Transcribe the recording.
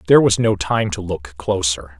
There was no time to look closer.